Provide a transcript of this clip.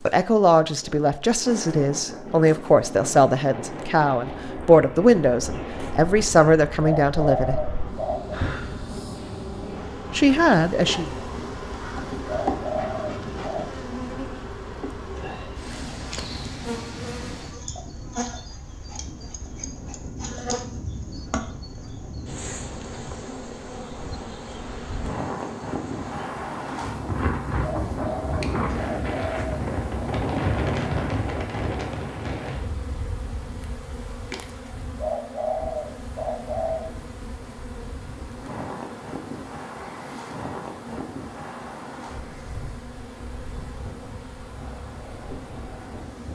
But Echo Lodge is to be left just as it is, only of course they'll sell the hens and the cow and board up the windows, and every summer they're coming down to live in it. She had, as she...